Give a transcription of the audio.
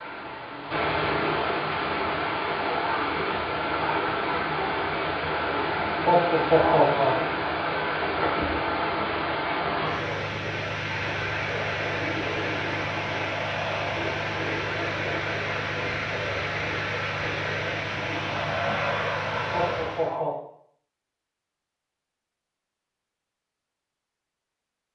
(no speech)